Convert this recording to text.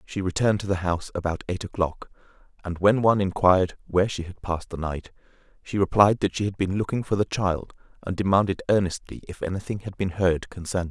She returned to the house about 8 o'clock, and when one inquired where she had passed the night, she replied that she had been looking for the child, and demanded earnestly if anything had been heard concerning